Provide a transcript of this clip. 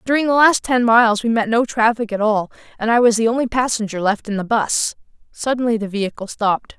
During the last 10 miles, we met no traffic at all, and I was the only passenger left in the bus. Suddenly, the vehicle stopped.